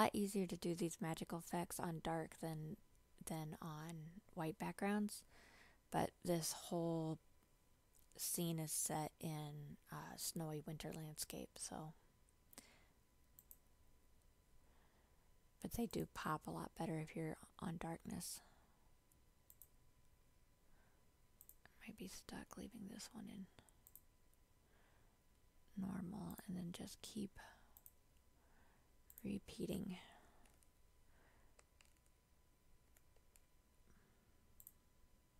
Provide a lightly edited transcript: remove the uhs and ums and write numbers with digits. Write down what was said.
lot easier to do these magical effects on dark than on white backgrounds, but this whole scene is set in snowy winter landscape, so but they do pop a lot better if you're on darkness. I might be stuck leaving this one in normal and then just keep repeating.